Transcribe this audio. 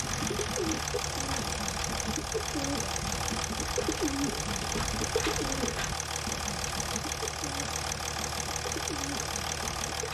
(no speech)